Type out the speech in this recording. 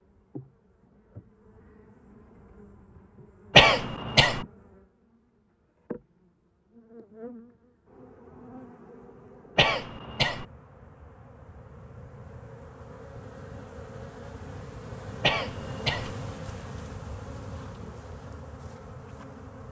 (no speech)